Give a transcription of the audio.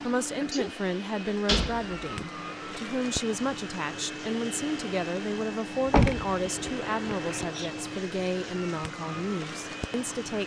Her most intimate friend had been Rose Bradwardine, to whom she was much attached, and when seen together they would have afforded an artist two admirable subjects for the gay and the melancholy muse. To take